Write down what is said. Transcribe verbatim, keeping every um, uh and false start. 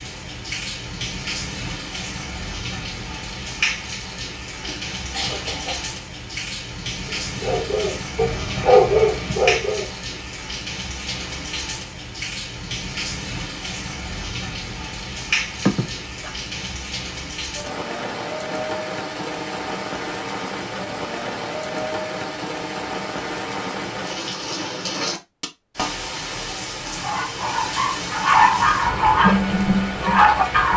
(no speech)